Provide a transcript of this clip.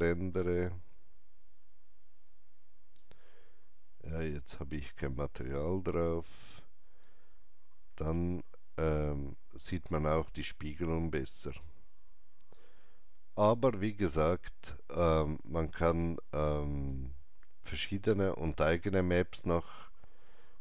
stendere. Ja, jetzt habe ich kein Material drauf. Dann sieht man auch die Spiegelung besser. Aber wie gesagt, man kann verschiedene und eigene Maps noch